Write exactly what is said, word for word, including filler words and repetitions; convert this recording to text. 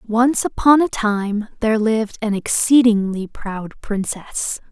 Once upon a time, there lived an exceedingly proud princess.